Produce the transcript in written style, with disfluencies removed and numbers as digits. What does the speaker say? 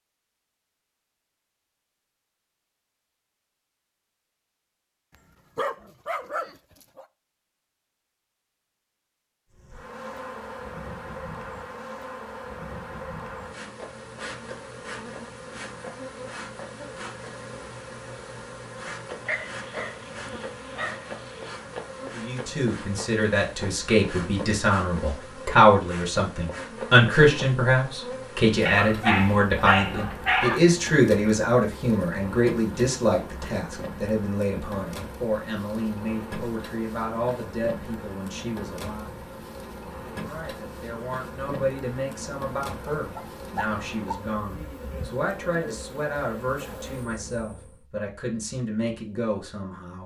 Too consider that to escape would be dishonorable, cowardly, or something. Unchristian, perhaps? Katya added, even more defiantly. It is true that he was out of humor and greatly disliked the task that had been laid upon him. Poor Emmeline made poetry about all the dead people when she was alive. Right, that there weren't nobody to make some about her. Now she was gone. So I tried to sweat out a verse or two myself, but I couldn't seem to make it go somehow.